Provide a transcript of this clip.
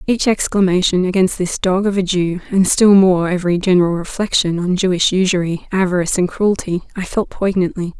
Each exclamation against this dog of a Jew, and still more every general reflection on Jewish usury, avarice and cruelty, I felt poignantly.